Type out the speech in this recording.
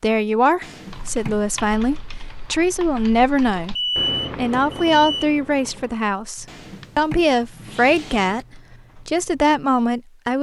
"There you are," said Louis finally. "Teresa will never know." And off we all three raced for the house. "Don't be a 'fraid cat." Just at that moment,